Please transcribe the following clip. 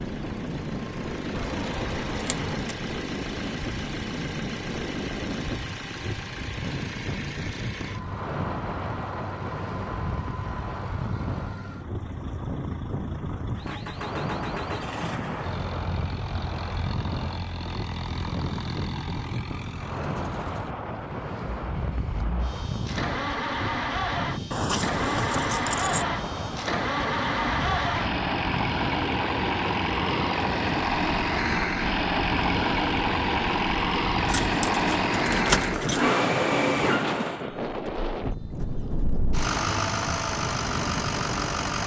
(no speech)